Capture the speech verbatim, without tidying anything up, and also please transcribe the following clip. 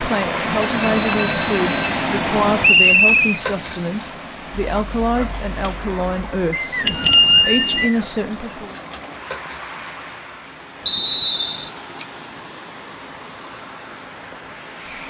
Plants cultivated as food require for their healthy sustenance the alkalized and alkaline earths, each in a certain proportion.